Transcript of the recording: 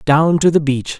down to the beach.